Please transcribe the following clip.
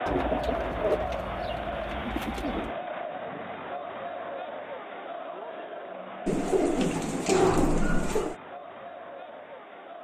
(no speech)